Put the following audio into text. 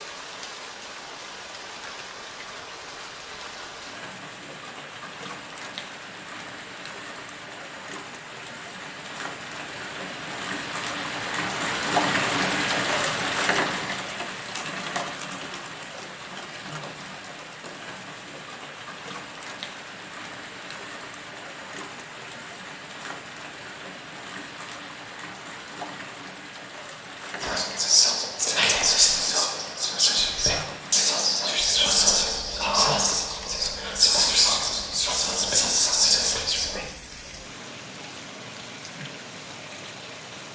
(no speech)